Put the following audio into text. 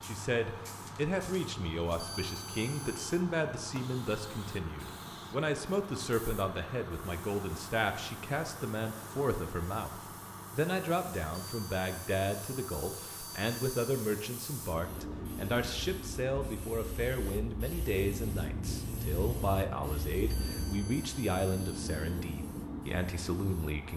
She said, "It hath reached me, O auspicious king, that Sinbad the seaman thus continued. When I smote the serpent on the head with my golden staff, she cast the man forth of her mouth. Then I dropped down from Baghdad to the Gulf, and with other merchants embarked, and our ship sailed before a fair wind many days and nights, till, by Allah's aid, we reached the island of Serendib." The Anti-Saloon League